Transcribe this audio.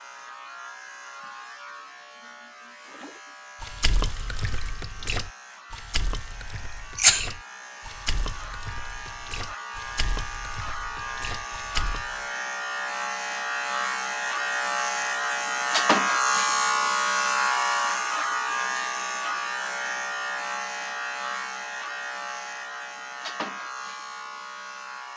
(no speech)